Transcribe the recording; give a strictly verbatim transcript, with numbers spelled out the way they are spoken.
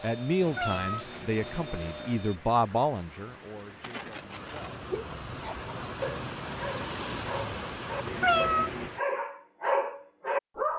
At meal times, they accompanied either Bob Bollinger or J W Bell.